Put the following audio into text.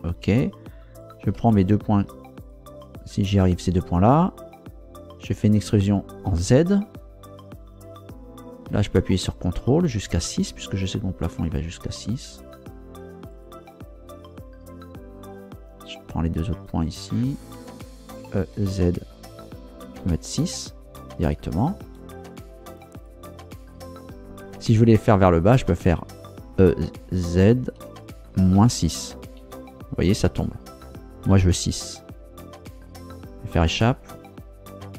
Ok. Je prends mes 2 points. Si j'y arrive, ces 2 points-là. Je fais une extrusion en Z. Là, je peux appuyer sur CTRL jusqu'à 6, puisque je sais que mon plafond il va jusqu'à 6. Je prends les 2 autres points ici. Z. Je peux mettre 6 directement. Si je voulais faire vers le bas, je peux faire Z moins 6. Vous voyez, ça tombe. Moi, je veux 6. Je vais faire échappe.